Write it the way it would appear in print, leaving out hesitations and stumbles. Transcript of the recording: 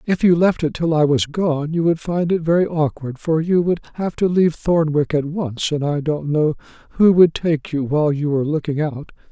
If you left it till I was gone, you would find it very awkward, for you would have to leave Thornwick at once, and I don't know who would take you while you were looking out.